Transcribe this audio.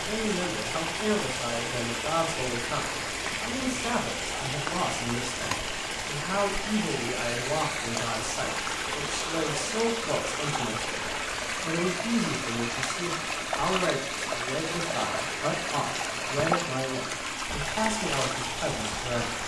Then remember how careless I have been with God's holy time, how many Sabbaths I have lost in this thing, and how evilly I have walked in God's sight, which strayed so close intimately. But it was easy for me to see how righteous I was with God, cut off, right at my life, and cast me out of his presence forever.